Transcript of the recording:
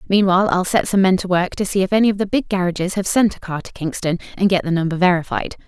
Meanwhile, I'll set some men to work to see if any of the big garages have sent a car to Kingston and get the number verified.